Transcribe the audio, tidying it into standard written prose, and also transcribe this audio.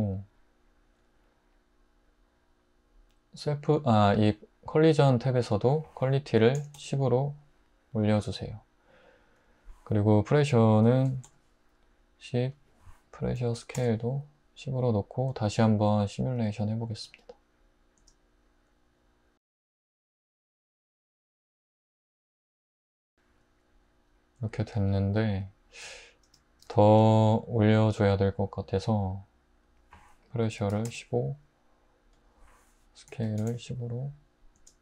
이 컬리전 탭에서도 퀄리티를 10으로 올려주세요. 그리고 프레셔는 10, 프레셔 스케일도 10으로 놓고 다시 한번 시뮬레이션 해보겠습니다. 이렇게 됐는데 더 올려줘야 될 것 같아서 프레셔를 15, 스케일을 10으로